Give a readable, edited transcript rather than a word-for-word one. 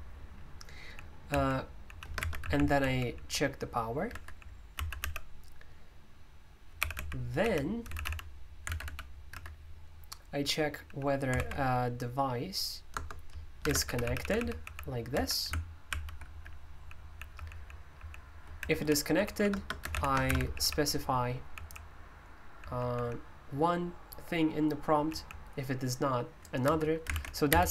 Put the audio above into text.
and then I check the power. Then I check whether a device is connected, like this. If it is connected, I specify one thing in the prompt. If it is not, another. So that's